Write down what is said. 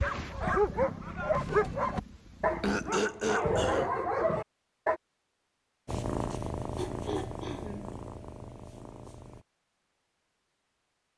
(no speech)